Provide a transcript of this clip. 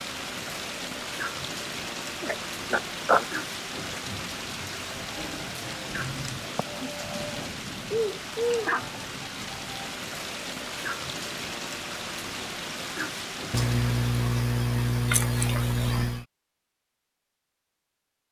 (no speech)